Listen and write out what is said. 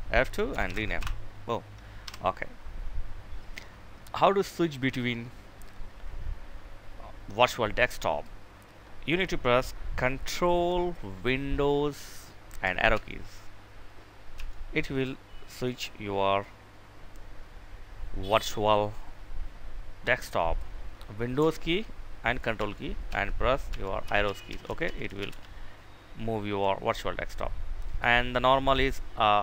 F2 and rename. Boom. Okay. How to switch between virtual desktop? You need to press Control, Windows and arrow keys. It will switch your virtual desktop. Windows key and Control key and press your arrows keys. Okay, it will move your virtual desktop. And the normal is